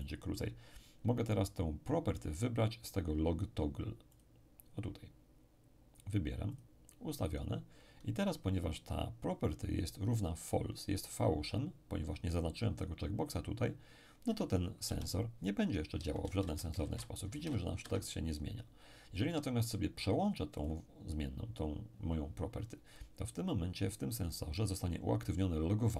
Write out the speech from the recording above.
będzie krócej. Mogę teraz tę property wybrać z tego log toggle. O tutaj. Wybieram. Ustawione. I teraz, ponieważ ta property jest równa false, jest fałszem, ponieważ nie zaznaczyłem tego checkboxa tutaj, no to ten sensor nie będzie jeszcze działał w żaden sensowny sposób. Widzimy, że nasz tekst się nie zmienia. Jeżeli natomiast sobie przełączę tą zmienną, tą moją property, to w tym momencie w tym sensorze zostanie uaktywnione logowanie